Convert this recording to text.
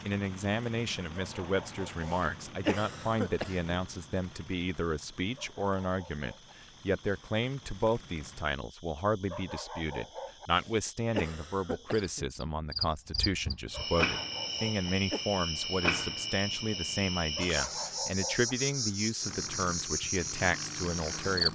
In an examination of Mr. Webster's remarks, I do not find that he announces them to be either a speech or an argument, yet their claim to both these titles will hardly be disputed, notwithstanding the verbal criticism on the Constitution just quoted. In many forms what is substantially the same idea, and attributing the use of the terms which he attacks to an ulterior